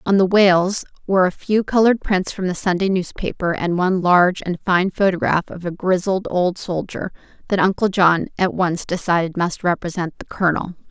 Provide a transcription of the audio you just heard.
On the whales were a few colored prints from the Sunday newspaper and one large and fine photograph of a grizzled old soldier that Uncle John at once decided must represent the colonel.